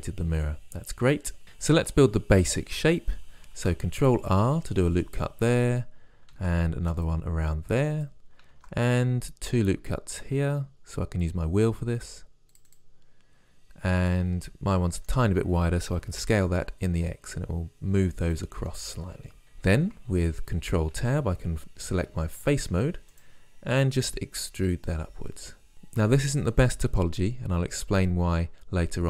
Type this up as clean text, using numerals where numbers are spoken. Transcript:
the mirror. That's great. So let's build the basic shape. So Control R to do a loop cut there, and another one around there, and 2 loop cuts here, so I can use my wheel for this. And my one's a tiny bit wider, so I can scale that in the X, and it will move those across slightly. Then with Control Tab, I can select my face mode and just extrude that upwards. Now this isn't the best topology, and I'll explain why later